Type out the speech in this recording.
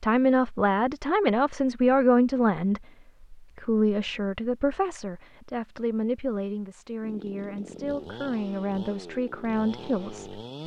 "Time enough, lad, time enough, since we are going to land," coolly assured the professor, deftly manipulating the steering gear and still currying around those tree-crowned hills.